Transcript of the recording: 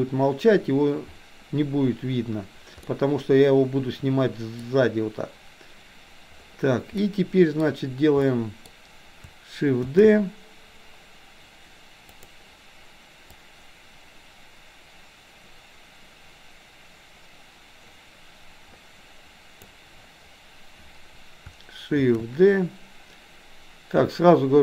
будет молчать, его не будет видно, потому что я его буду снимать сзади вот так. Так, и теперь, значит, делаем Shift-D. Shift-D. Так, сразу говорю,